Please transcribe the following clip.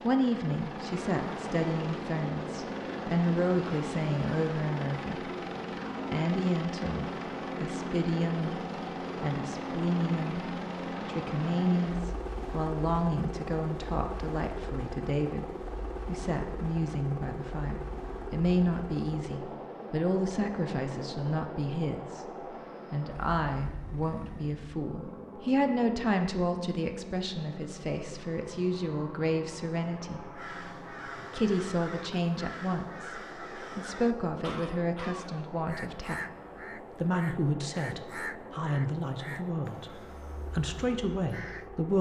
One evening she sat studying ferns and heroically saying over and over, Ambientum, Aspidium, and Asplenium, Trichomanes, while longing to go and talk delightfully to David, who sat musing by the fire. It may not be easy, but all the sacrifices shall not be his, and I won't be a fool. He had no time to alter the expression of his face for its usual grave serenity. Kitty saw the change at once, and spoke of it with her accustomed want of tact. The man who had said, I am the light of the world, and straightway the world